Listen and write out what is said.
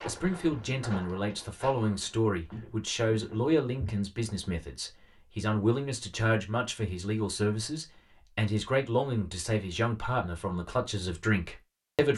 A Springfield gentleman relates the following story, which shows Lawyer Lincoln's business methods, his unwillingness to charge much for his legal services, and his great longing to save his young partner from the clutches of drink.